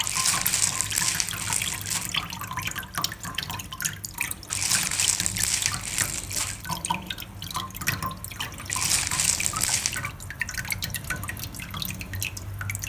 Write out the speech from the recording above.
(no speech)